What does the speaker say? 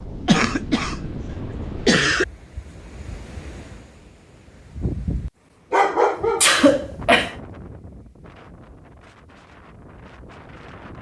(no speech)